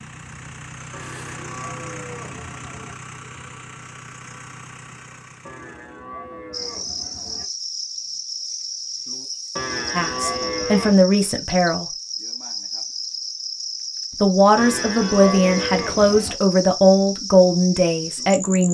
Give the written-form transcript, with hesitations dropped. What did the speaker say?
And from the recent peril. The waters of oblivion had closed over the old golden days at Greenwood.